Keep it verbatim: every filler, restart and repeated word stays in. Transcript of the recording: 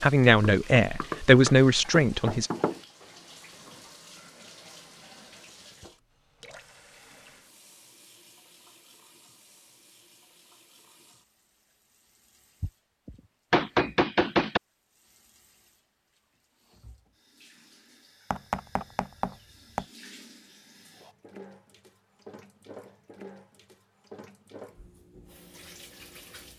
Having now no air, there was no restraint on his...